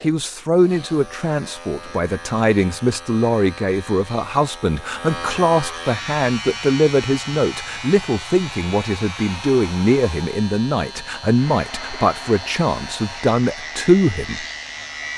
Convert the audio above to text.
He was thrown into a transport by the tidings Mr. Lorry gave her of her husband, and clasped the hand that delivered his note, little thinking what it had been doing near him in the night, and might, but for a chance, have done to him.